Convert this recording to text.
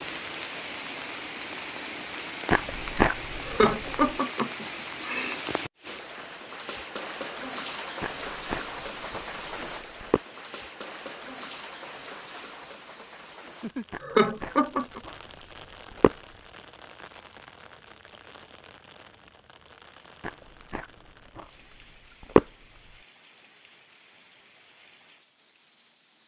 (no speech)